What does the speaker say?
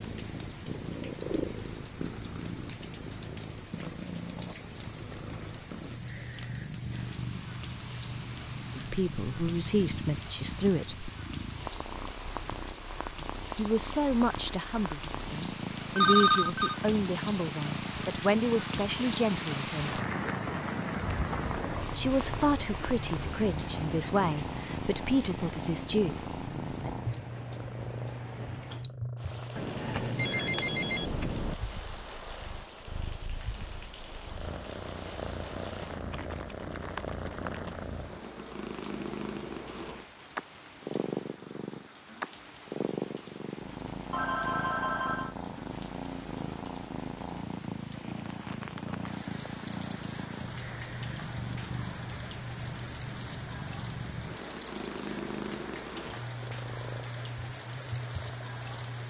People who received messages through it. He was so much the humblest of them. Indeed, he was the only humble one, but Wendy was specially gentle with him. She was far too pretty to cringe in this way, but Peter thought it his due.